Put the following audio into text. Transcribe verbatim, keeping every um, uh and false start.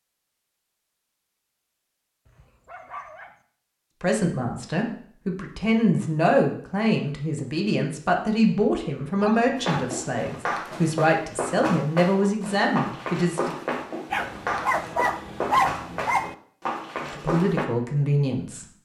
Present master, who pretends no claim to his obedience, but that he bought him from a merchant of slaves, whose right to sell him never was examined. It is political convenience.